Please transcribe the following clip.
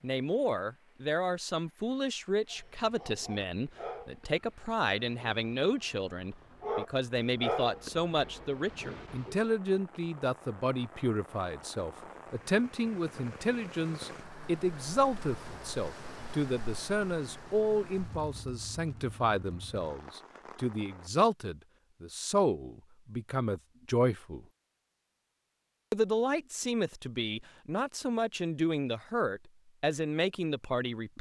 Nay more, there are some foolish, rich, covetous men that take a pride in having no children, because they may be thought so much the richer. Intelligently doth the body purify itself. Attempting with intelligence, it exalteth itself. To the discerners, all impulses sanctify themselves. To the exalted, the soul becometh joyful. The delight seemeth to be not so much in doing the hurt, as in making the party repent.